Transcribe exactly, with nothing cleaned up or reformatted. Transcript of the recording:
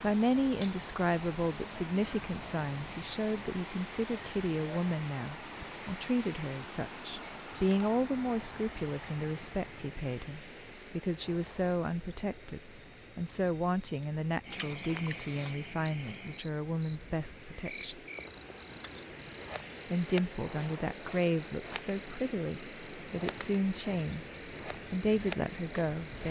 By many indescribable but significant signs he showed that he considered Kitty a woman now, and treated her as such, being all the more scrupulous in the respect he paid her, because she was so unprotected, and so wanting in the natural dignity and refinement which are a woman's best protection. And dimpled under that grave look so prettily that it soon changed, and David let her go, saying,